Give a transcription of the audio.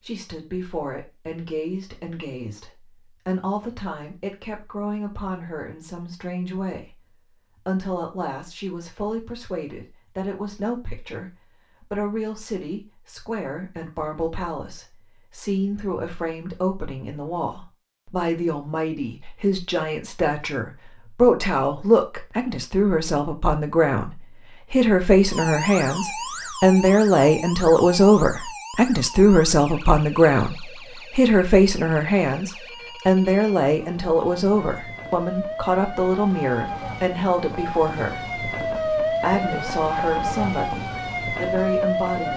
She stood before it, and gazed and gazed, and all the time it kept growing upon her in some strange way, until at last she was fully persuaded that it was no picture, but a real city, square and marble palace, seen through a framed opening in the wall. "By the Almighty, his giant stature! Brotau, look!" Agnes threw herself upon the ground, hid her face in her hands, and there lay until it was over. Agnes threw herself upon the ground, hid her face in her hands, and there lay until it was over. The woman caught up the little mirror and held it before her. Agnes saw her somebody, the very embodiment